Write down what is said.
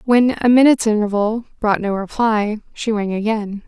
When a minute's interval brought no reply, she rang again.